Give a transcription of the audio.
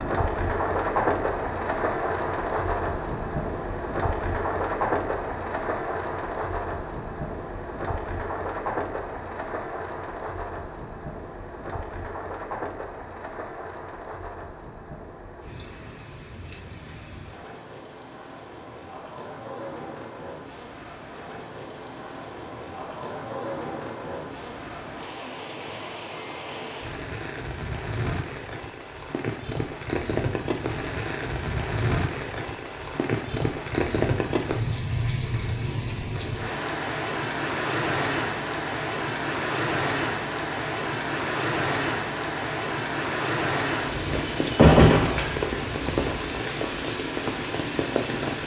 (no speech)